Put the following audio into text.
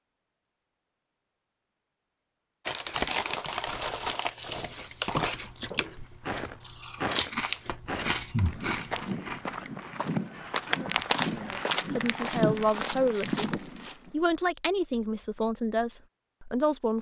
Said Mrs. Hale rather querulously. "You won't like anything Mr. Thornton does." And Osborne